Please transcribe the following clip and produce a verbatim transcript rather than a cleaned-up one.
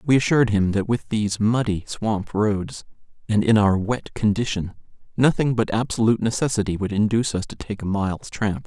We assured him that with these muddy swamp roads, and in our wet condition, nothing but absolute necessity would induce us to take a mile's tramp.